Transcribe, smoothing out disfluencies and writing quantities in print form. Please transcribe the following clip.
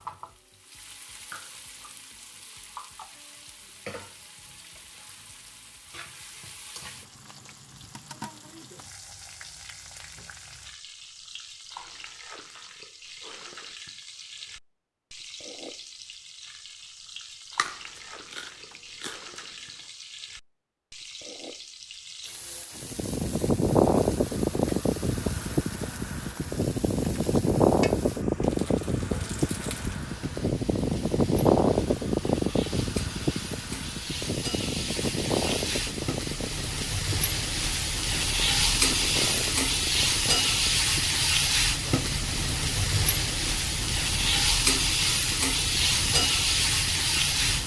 (no speech)